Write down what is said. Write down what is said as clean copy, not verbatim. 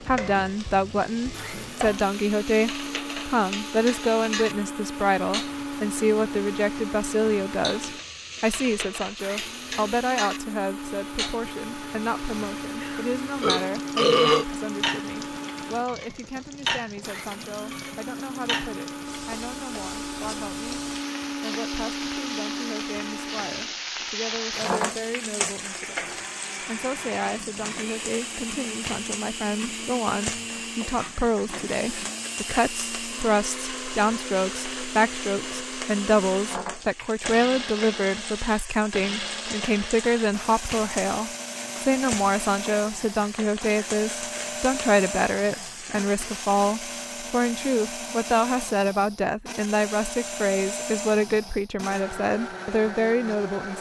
Have done, thou glutton, said Don Quixote. Come, let us go and witness this bridal, and see what the rejected Basilio does. I see, said Sancho. I'll bet I ought to have said proportion, and not promotion. It is no matter, you misunderstood me. Well, if you can't understand me, said Sancho, I don't know how to put it. I know no more, God help me. And what passed between Don Quixote and his squire, together with other very notable incidents. And so say I, said Don Quixote, continue, Sancho, my friend, go on. You talked pearls today. The cuts, thrusts, downstrokes, backstrokes, and doubles that Corchuelo delivered were past counting, and came thicker than hop or hail. Say no more, Sancho, said Don Quixote at this. Don't try to better it, and risk a fall. For in truth, what thou hast said about death in thy rustic phrase is what a good preacher might have said. They're very notable